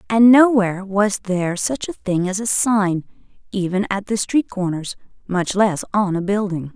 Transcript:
And nowhere was there such a thing as a sign, even at the street corners, much less on a building.